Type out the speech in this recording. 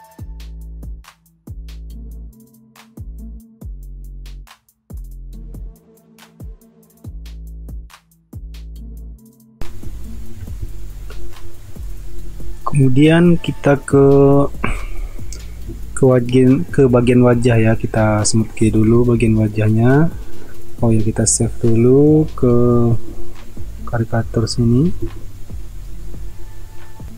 Kemudian kita ke bagian wajah ya, kita smooth key dulu bagian wajahnya. Oh ya, kita save dulu ke karikatur sini.